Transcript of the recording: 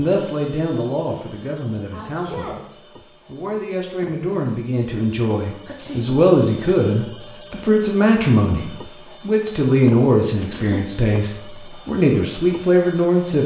thus laid down the law for the government of his household. The worthy Estremadura began to enjoy, as well as he could, the fruits of matrimony, which to Leonora's inexperienced taste were neither sweet-flavored nor insipid.